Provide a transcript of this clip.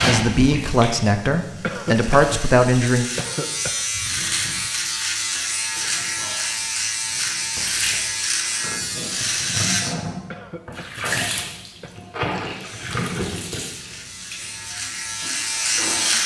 as the bee collects nectar and departs without injuring.